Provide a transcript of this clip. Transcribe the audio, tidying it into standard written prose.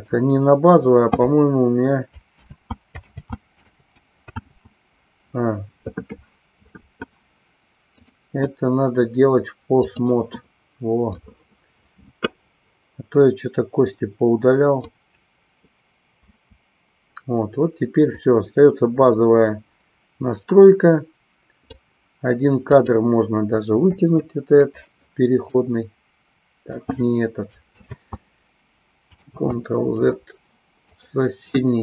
Так, не на базовую, а по-моему у меня... Это надо делать в постмод. Во. А то я что-то кости поудалял. Вот теперь все. Остается базовая настройка. Один кадр можно даже вытянуть. Этот переходный. Так, не этот. Ctrl-Z. Соседний.